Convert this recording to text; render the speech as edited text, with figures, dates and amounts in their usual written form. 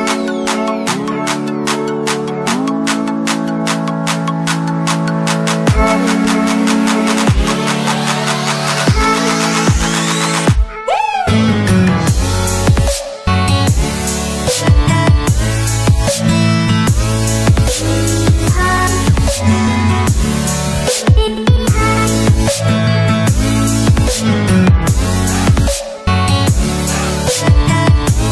(no speech)